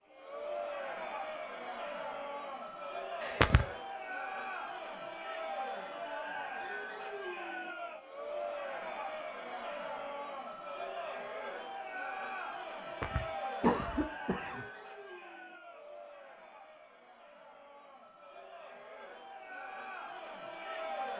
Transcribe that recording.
(no speech)